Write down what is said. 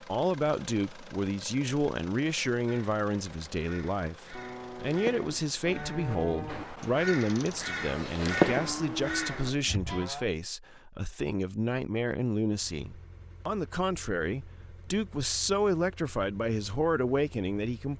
All about Duke were these usual and reassuring environs of his daily life. And yet it was his fate to behold, right in the midst of them and in ghastly juxtaposition to his face, a thing of nightmare and lunacy. On the contrary, Duke was so electrified by his horrid awakening that he